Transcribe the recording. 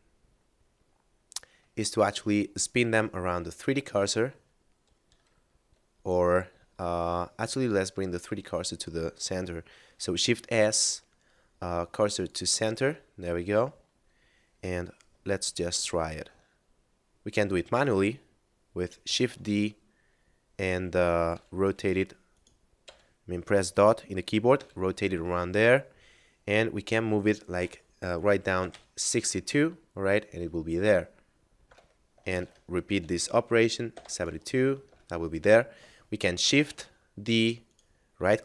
is to actually spin them around the 3D cursor, or actually let's bring the 3D cursor to the center. So Shift S, cursor to center, there we go, and let's just try it. We can do it manually with Shift D and rotate it, press dot in the keyboard, rotate it around there, and we can move it like right down 62, alright, and it will be there. And repeat this operation, 72, that will be there. We can Shift D, right